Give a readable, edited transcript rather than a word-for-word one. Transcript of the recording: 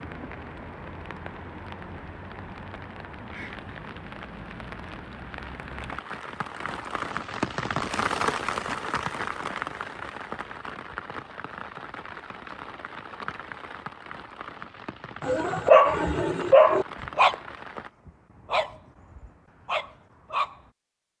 (no speech)